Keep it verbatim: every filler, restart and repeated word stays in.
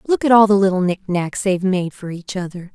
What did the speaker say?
Look at all the little knickknacks they've made for each other.